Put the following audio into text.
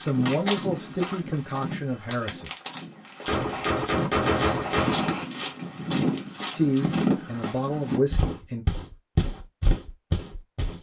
some wonderful sticky concoction of heresy. Tea and a bottle of whiskey